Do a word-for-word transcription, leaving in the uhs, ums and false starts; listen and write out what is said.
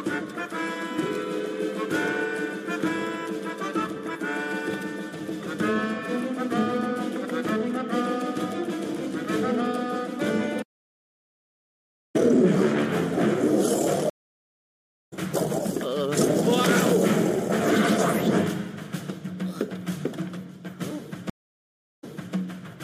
(no speech)